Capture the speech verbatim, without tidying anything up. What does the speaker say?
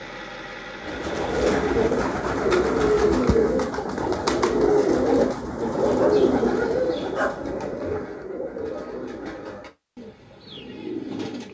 (no speech)